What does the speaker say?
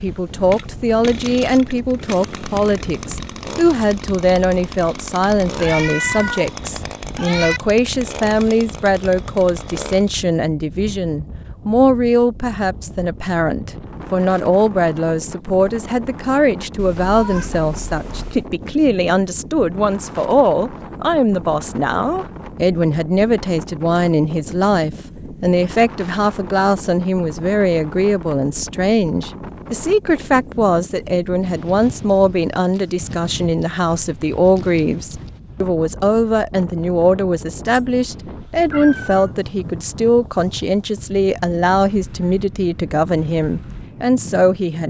People talked theology and people talked politics, who had till then only felt silently on these subjects. In loquacious families, Bradlaugh caused dissension and division, more real perhaps than apparent, for not all Bradlaugh's supporters had the courage to avow themselves such. "It be clearly understood once for all, I'm the boss now." Edwin had never tasted wine in his life, and the effect of half a glass on him was very agreeable and strange. The secret fact was that Edwin had once more been under discussion in the house of the Orgreaves. The war was over and the new order was established. Edwin felt that he could still conscientiously allow his timidity to govern him, and so he had